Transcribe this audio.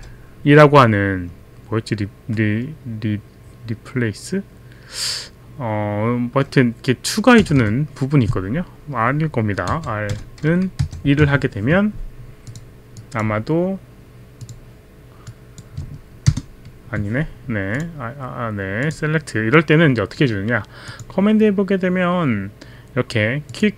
이라고 하는 뭐였지? 리플레이스? 하여튼 이렇게 추가해주는 부분이 있거든요. R일 겁니다. R은 1을 하게 되면 아마도 아니네. 네. 네. 셀렉트. 이럴 때는 이제 어떻게 해주느냐. 커맨드 해보게 되면 이렇게 킥